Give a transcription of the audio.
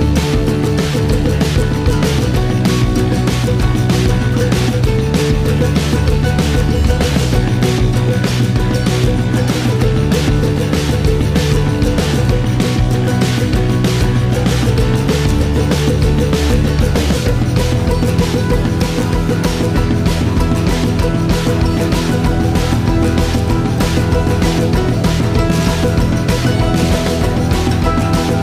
(no speech)